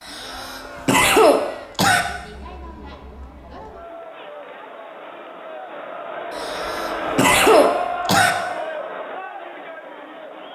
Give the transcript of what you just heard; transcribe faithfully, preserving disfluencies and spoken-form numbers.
(no speech)